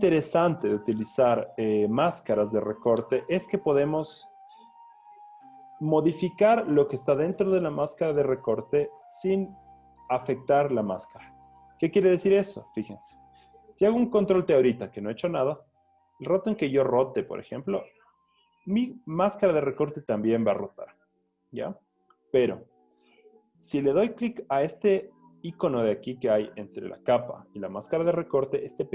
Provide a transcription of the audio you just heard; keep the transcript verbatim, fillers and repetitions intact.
interesante de utilizar eh, máscaras de recorte es que podemos modificar lo que está dentro de la máscara de recorte sin afectar la máscara. ¿Qué quiere decir eso? Fíjense. Si hago un control T ahorita que no he hecho nada, el rato en que yo rote, por ejemplo, mi máscara de recorte también va a rotar, ¿ya? Pero si le doy clic a este icono de aquí que hay entre la capa y la máscara de recorte, este